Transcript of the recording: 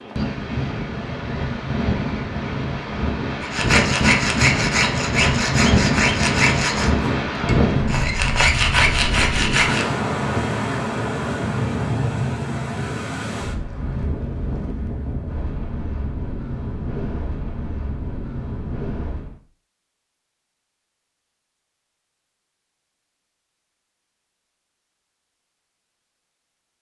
(no speech)